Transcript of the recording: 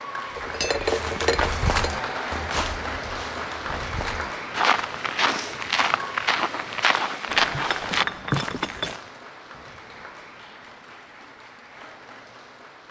(no speech)